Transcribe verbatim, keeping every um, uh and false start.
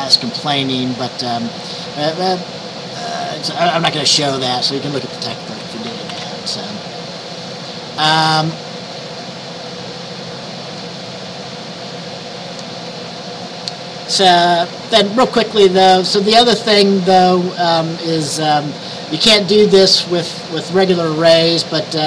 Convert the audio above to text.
I was complaining, but um, uh, uh, so I'm not going to show that, so you can look at the textbook if you're doing that. So, um, so then real quickly though, so the other thing though um, is um, you can't do this with, with regular arrays, but uh,